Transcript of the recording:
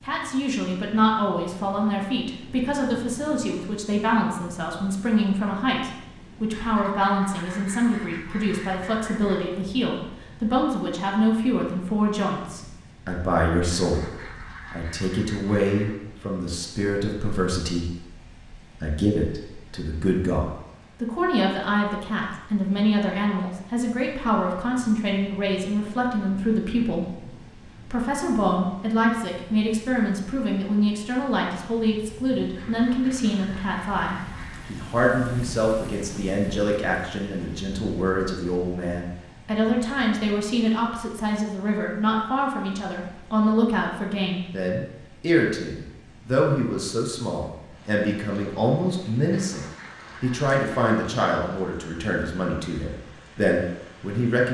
Cats usually, but not always, fall on their feet because of the facility with which they balance themselves when springing from a height, which power of balancing is in some degree produced by the flexibility of the heel, the bones of which have no fewer than 4 joints. And by your soul, I take it away from the spirit of perversity, and give it to the good God. The cornea of the eye of the cat, and of many other animals, has a great power of concentrating the rays and reflecting them through the pupil. Professor Bohm, at Leipzig, made experiments proving that when the external light is wholly excluded, none can be seen of the cat's eye. He hardened himself against the angelic action and the gentle words of the old man. At other times they were seen at opposite sides of the river, not far from each other, on the lookout for game. Then, irritated, though he was so small, and becoming almost menacing, he tried to find the child in order to return his money to him. Then, when he recognized